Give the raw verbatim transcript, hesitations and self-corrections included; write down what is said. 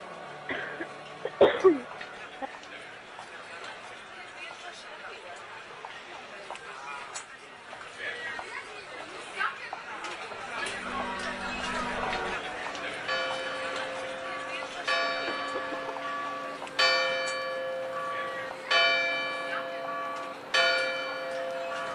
(no speech)